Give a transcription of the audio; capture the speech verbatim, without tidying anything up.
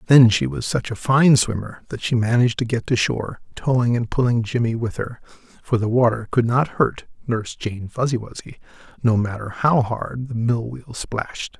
Then she was such a fine swimmer that she managed to get to shore, towing and pulling Jimmy with her, for the water could not hurt Nurse Jane Fuzzy Wuzzy, no matter how hard the mill wheel splashed.